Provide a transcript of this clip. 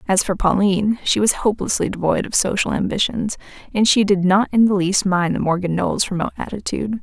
As for Pauline, she was hopelessly devoid of social ambitions, and she did not in the least mind the Morgan Knowles' remote attitude.